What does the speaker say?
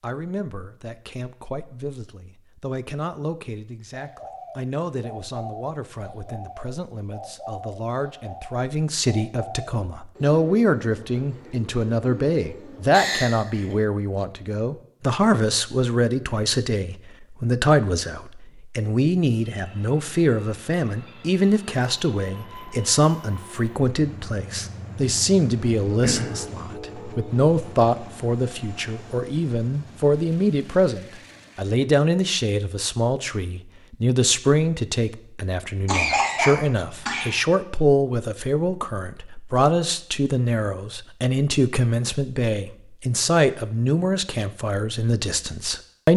I remember that camp quite vividly, though I cannot locate it exactly. I know that it was on the waterfront within the present limits of the large and thriving city of Tacoma. No, we are drifting into another bay. That cannot be where we want to go. The harvest was ready twice a day when the tide was out, and we need have no fear of a famine even if cast away in some unfrequented place. They seem to be a listless lot, with no thought for the future or even for the immediate present. I lay down in the shade of a small tree near the spring to take an afternoon nap. Sure enough, a short pull with a favorable current brought us to the Narrows and into Commencement Bay, in sight of numerous campfires in the distance. I